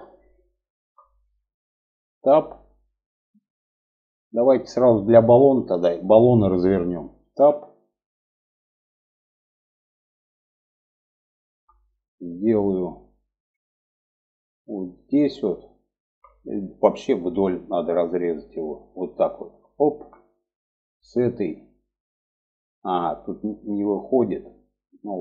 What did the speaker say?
Тап. Давайте сразу для баллона тогда. Баллоны развернем. Тап. Сделаю вот здесь вот. Вообще вдоль надо разрезать его. Вот так вот. Оп. С этой. Тут не выходит.